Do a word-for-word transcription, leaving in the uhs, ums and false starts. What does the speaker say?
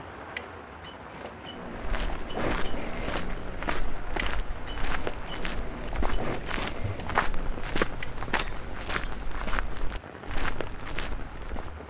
(no speech)